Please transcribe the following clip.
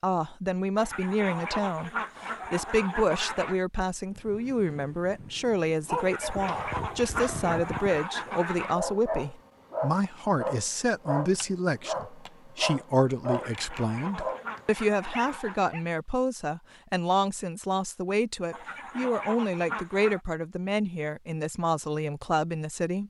Ah, then we must be nearing the town. This big bush that we are passing through, you remember it, surely as the Great Swamp, just this side of the bridge, over the Ossawippi. My heart is set on this election, she ardently explained. If you have half forgotten Mariposa, and long since lost the way to it, you are only like the greater part of the men here in this mausoleum club in the city.